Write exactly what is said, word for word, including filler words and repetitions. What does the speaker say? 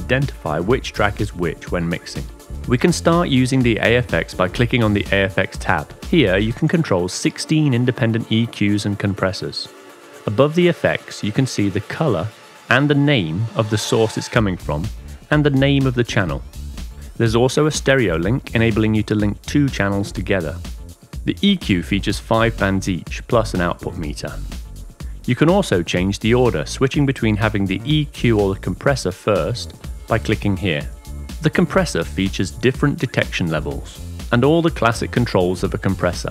identify which track is which when mixing. We can start using the A F X by clicking on the A F X tab. Here you can control sixteen independent E Qs and compressors. Above the effects you can see the color and the name of the source it's coming from and the name of the channel. There's also a stereo link enabling you to link two channels together. The E Q features five bands each plus an output meter. You can also change the order, switching between having the E Q or the compressor first by clicking here. The compressor features different detection levels and all the classic controls of a compressor.